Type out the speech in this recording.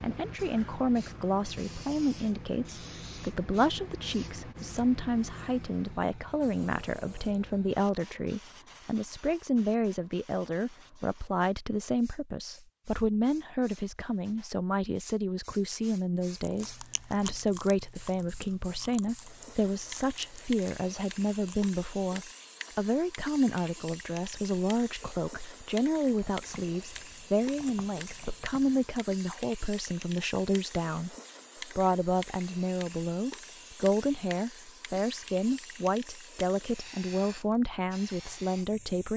An entry in Cormac's glossary plainly indicates that the blush of the cheeks was sometimes heightened by a colouring matter obtained from the elder tree, and the sprigs and berries of the elder were applied to the same purpose. But when men heard of his coming, so mighty a city was Clusium in those days, and so great the fame of King Porsenna, there was such fear as had never been before. A very common article of dress was a large cloak, generally without sleeves, varying in length, but commonly covering the whole person from the shoulders down. Broad above and narrow below, golden hair, fair skin, white, delicate, and well-formed hands with slender tapering